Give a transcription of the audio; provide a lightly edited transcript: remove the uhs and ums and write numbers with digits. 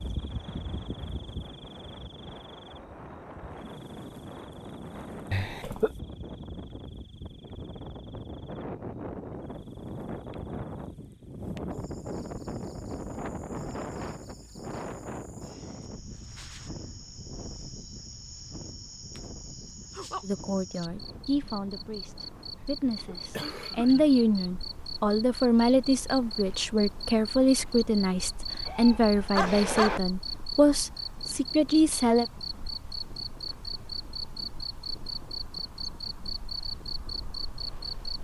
The courtyard, he found the priest, witnesses, and the union, all the formalities of which were carefully scrutinized and verified by Satan, was secretly